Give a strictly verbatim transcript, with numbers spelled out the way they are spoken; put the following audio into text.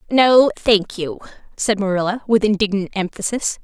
"No, thank you," said Marilla with indignant emphasis.